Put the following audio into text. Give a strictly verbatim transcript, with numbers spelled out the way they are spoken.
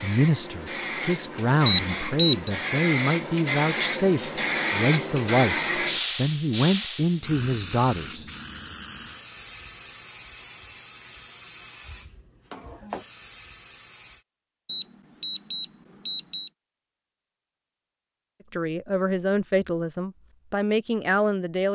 The minister kissed ground and prayed that they might be vouchsafed length of life. Then he went into his daughters. Victory over his own fatalism by making Alan the daily